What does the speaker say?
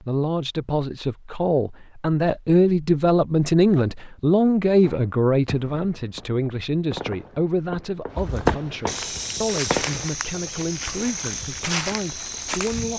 The large deposits of coal and their early development in England long gave a great advantage to English industry over that of other countries. Knowledge and mechanical improvements had combined to unlock